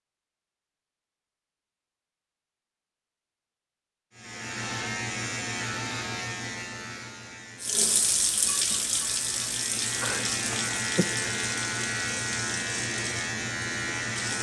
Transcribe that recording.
(no speech)